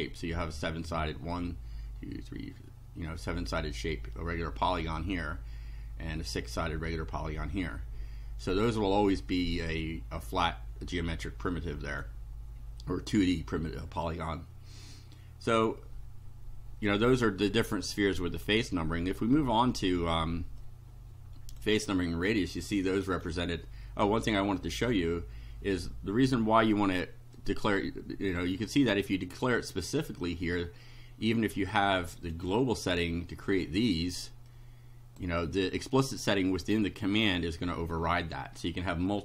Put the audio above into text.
So you have a 7-sided 1, 2, 3, 7-sided shape, a regular polygon here, and a 6-sided regular polygon here. So those will always be a flat geometric primitive there, or 2D primitive polygon. So those are the different spheres with the face numbering. If we move on to face numbering and radius, you see those represented. One thing I wanted to show you is the reason why you want to declare, you can see that if you declare it specifically here, even if you have the global setting to create these, the explicit setting within the command is going to override that. So you can have multiple